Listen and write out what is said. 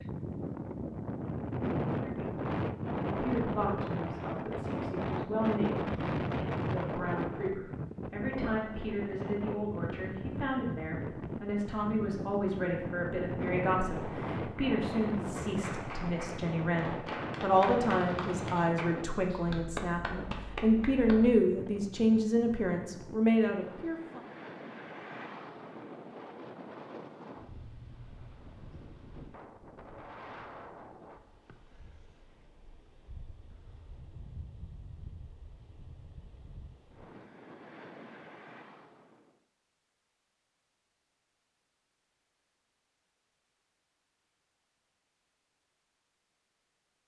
Peter thought to himself that Seep-Seep was well named around the creeper. Every time Peter visited the old orchard, he found him there, and as Tommy was always ready for a bit of merry gossip, Peter soon ceased to miss Jenny Wren. But all the time his eyes were twinkling and snapping, and Peter knew that these changes in appearance were made out of pure fun.